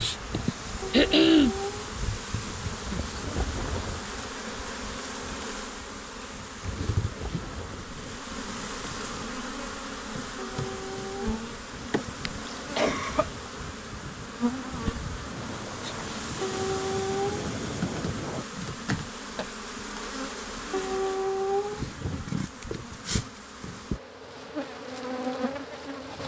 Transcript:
(no speech)